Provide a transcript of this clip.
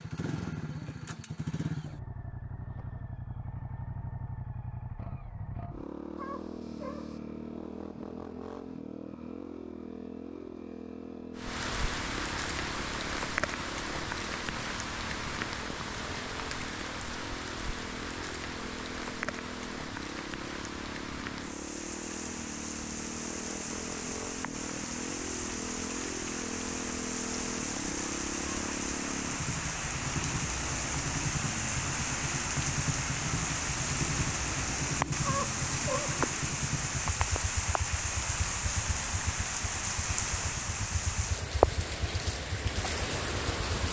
(no speech)